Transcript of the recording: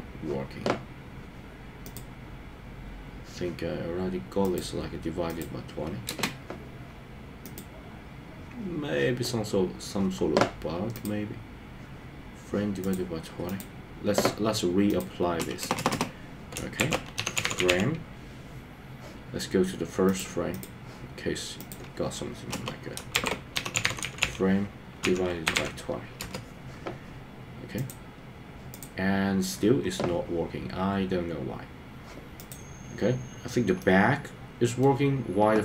working. I think a radical is like divided by 20. Maybe some sort of bug, maybe. Frame divided by 20. Let's reapply this. Okay, frame. Let's go to the first frame in case you got something like a frame divided by 20. Okay, and still it's not working. I don't know why. Okay, I think the back is working. Why the